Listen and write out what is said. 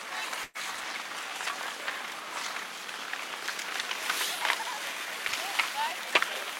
(no speech)